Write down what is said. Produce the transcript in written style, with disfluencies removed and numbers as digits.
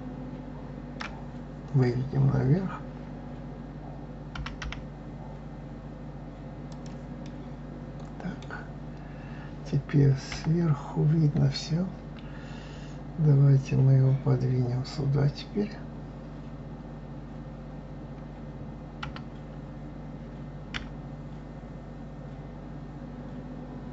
Выведем наверх. Так. Теперь сверху видно все. Давайте мы его подвинем сюда теперь.